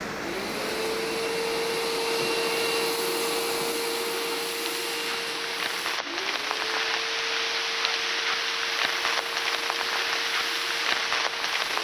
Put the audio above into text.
(no speech)